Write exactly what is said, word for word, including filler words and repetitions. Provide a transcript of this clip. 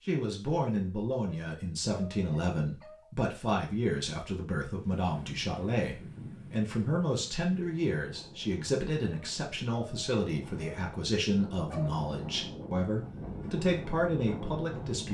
She was born in Bologna in seventeen eleven, but five years after the birth of Madame du Châtelet, and from her most tender years she exhibited an exceptional facility for the acquisition of knowledge. However, to take part in a public dispute